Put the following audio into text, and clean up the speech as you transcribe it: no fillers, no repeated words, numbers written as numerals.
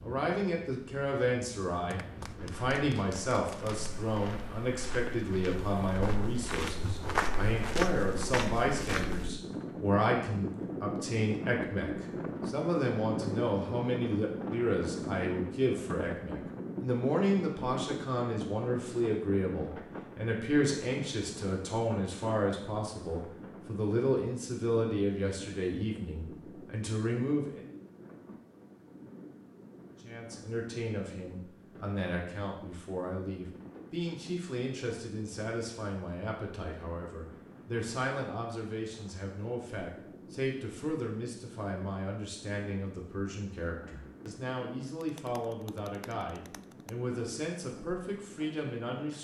Arriving at the caravanserai and finding myself thus thrown unexpectedly upon my own resources, I inquire of some bystanders where I can obtain ekmek. Some of them want to know how many liras I would give for ekmek. In the morning, the Pasha Khan is wonderfully agreeable and appears anxious to atone as far as possible for the little incivility of yesterday evening and to remove chance entertain of him on that account before I leave. Being chiefly interested in satisfying my appetite, however, their silent observations have no effect, save to further mystify my understanding of the Persian character. It is now easily followed without a guide, and with a sense of perfect freedom and unrestrained